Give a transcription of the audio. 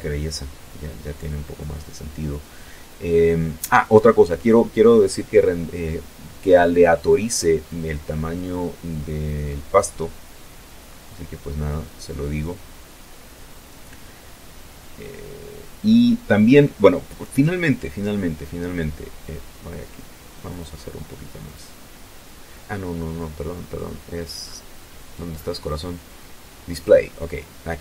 qué belleza, ya tiene un poco más de sentido. Otra cosa, quiero decir que aleatorice el tamaño del pasto, así que pues nada, se lo digo. Y también, bueno, finalmente, vamos a hacer un poquito más. No, perdón, es... ¿dónde estás, corazón? Display, ok,